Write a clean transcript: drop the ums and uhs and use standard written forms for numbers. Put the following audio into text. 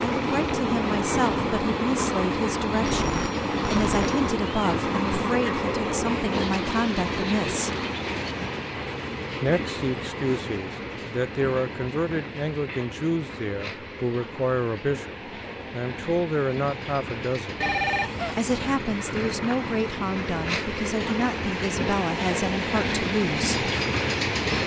I would write to him myself, but he'd mislaid his direction, and as I hinted above, I'm afraid he took something in my conduct amiss. Next, the excuse is that there are converted Anglican Jews there who require a bishop. I am told there are not half a dozen. As it happens, there is no great harm done, because I do not think Isabella has any heart to lose.